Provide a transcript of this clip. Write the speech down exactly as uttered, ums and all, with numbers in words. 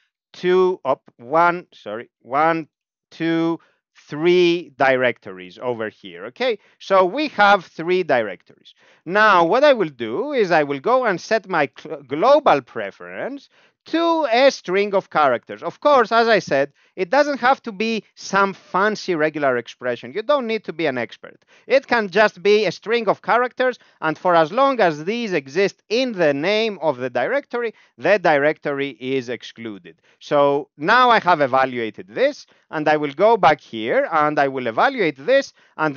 two, up, one, sorry, one, two, three directories over here, okay? So we have three directories. Now, what I will do is I will go and set my global preference to a string of characters. Of course, as I said, it doesn't have to be some fancy regular expression. You don't need to be an expert. It can just be a string of characters, and for as long as these exist in the name of the directory, the directory is excluded. So now I have evaluated this, and I will go back here and I will evaluate this, and